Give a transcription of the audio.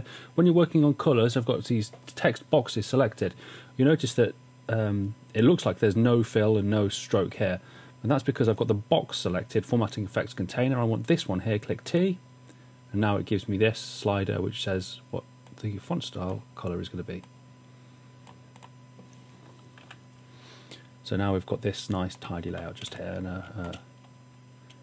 When you're working on colours, I've got these text boxes selected. You notice that it looks like there's no fill and no stroke here. And that's because I've got the box selected, Formatting Effects Container. I want this one here, click T. And now it gives me this slider which says what the font style colour is going to be. So now we've got this nice tidy layout just here, and